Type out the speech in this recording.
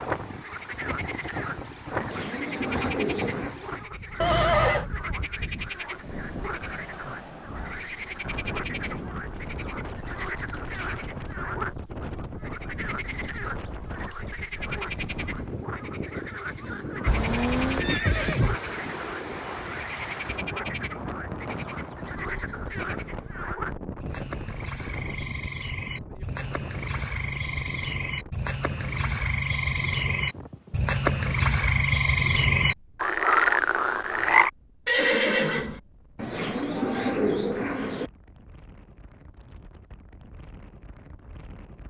(no speech)